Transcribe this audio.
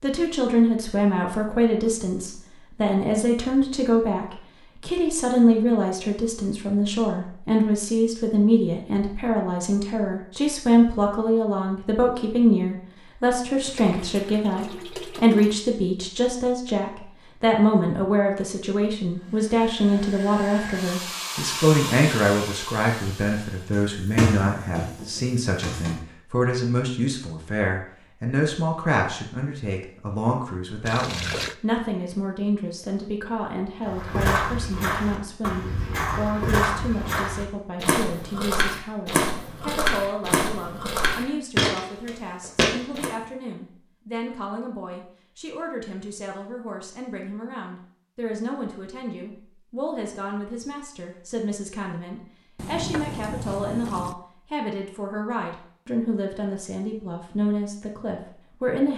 The two children had swam out for quite a distance. Then, as they turned to go back, Kitty suddenly realized her distance from the shore, and was seized with immediate and paralyzing terror. She swam pluckily along, the boat keeping near, lest her strength should give out, and reached the beach just as Jack, that moment aware of the situation, was dashing into the water after her. This floating anchor I will describe for the benefit of those who may not have seen such a thing, for it is a most useful affair, and no small craft should undertake a long cruise without one. Nothing is more dangerous than to be caught and held by a person who cannot swim, or who is too much disabled by fear to use his powers. Capitola left alone, amused herself with her tasks until the afternoon. Then, calling a boy, she ordered him to saddle her horse and bring him around. "There is no one to attend you. Wool has gone with his master," said Mrs. Condiment, as she met Capitola in the hall, habited for her ride. Children who lived on the sandy bluff known as the Cliff were in the